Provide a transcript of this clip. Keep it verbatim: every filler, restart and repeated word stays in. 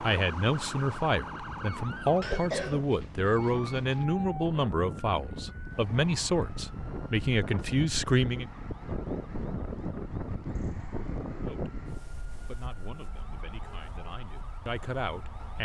I had no sooner fired than from all parts of the wood there arose an innumerable number of fowls, of many sorts, making a confused screaming, but not one of them of any kind that I knew. I cut out